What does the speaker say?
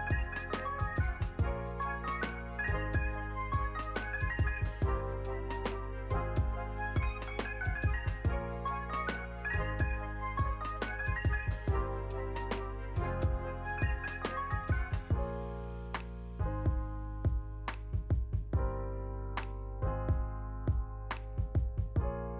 (no speech)